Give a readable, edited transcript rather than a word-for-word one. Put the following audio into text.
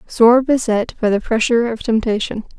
sore beset by the pressure of temptation.